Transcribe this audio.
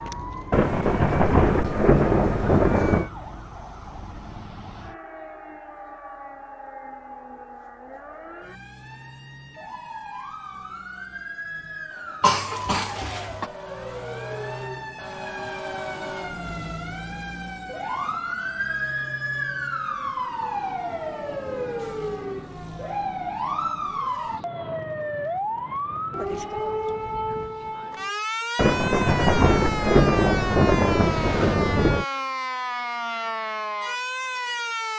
(no speech)